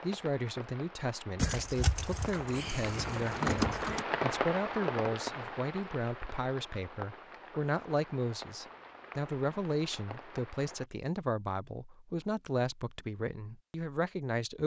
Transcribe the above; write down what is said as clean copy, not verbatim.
These writers of the New Testament, as they took their reed pens in their hands and spread out their rolls of whitey-brown papyrus paper, were not like Moses. Now the Revelation, though placed at the end of our Bible, was not the last book to be written. You have recognized